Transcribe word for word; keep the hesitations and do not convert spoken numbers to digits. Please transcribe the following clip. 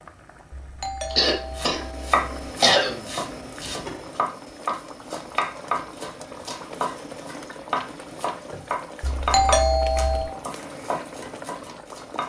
(no speech)